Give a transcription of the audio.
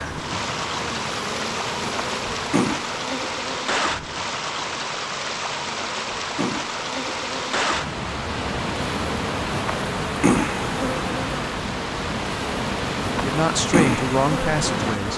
Not stray into wrong passageways.